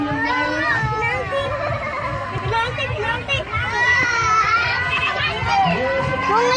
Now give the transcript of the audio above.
(no speech)